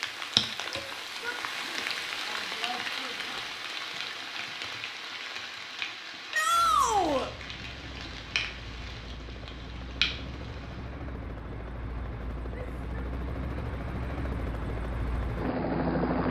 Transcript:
(no speech)